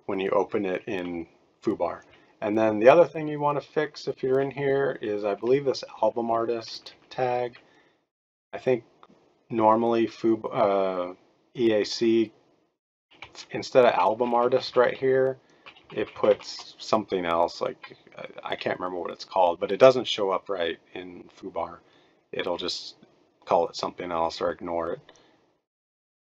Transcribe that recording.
when you open it in FooBar. And then the other thing you want to fix if you're in here is, I believe, this album artist tag. I think normally EAC, instead of album artist right here, it puts something else, like I can't remember what it's called, but it doesn't show up right in FooBar. It'll just call it something else or ignore it.